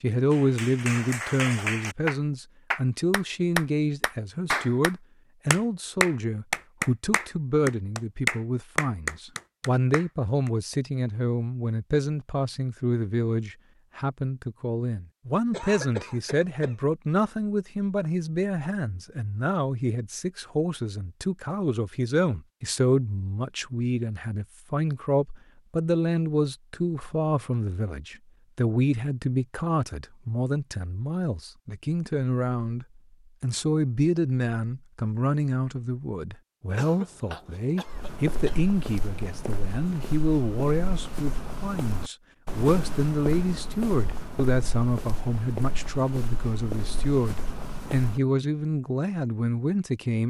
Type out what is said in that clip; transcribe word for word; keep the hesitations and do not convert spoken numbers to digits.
She had always lived on good terms with the peasants until she engaged as her steward an old soldier who took to burdening the people with fines. One day Pahom was sitting at home when a peasant passing through the village happened to call in. One peasant, he said, had brought nothing with him but his bare hands, and now he had six horses and two cows of his own. He sowed much wheat and had a fine crop, but the land was too far from the village. The wheat had to be carted more than ten miles. The king turned around and saw a bearded man come running out of the wood. Well, thought they, if the innkeeper gets the land, he will worry us with fines, worse than the lady's steward. So that summer Pahom had much trouble because of the steward, and he was even glad when winter came